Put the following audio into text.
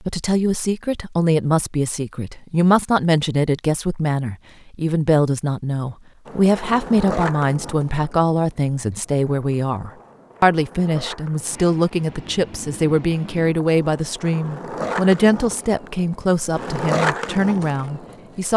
But to tell you a secret, only it must be a secret. You must not mention it at Guestwick Manor. Even Belle does not know. We have half made up our minds to unpack all our things and stay where we are. Hardly finished, and was still looking at the chips as they were being carried away by the stream, when a gentle step came close up to him, and turning round,